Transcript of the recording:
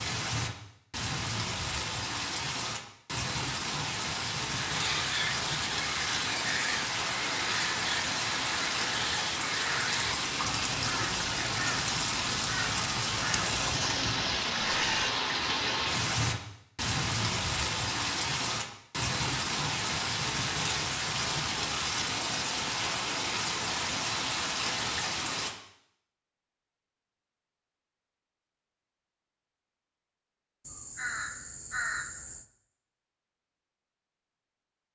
(no speech)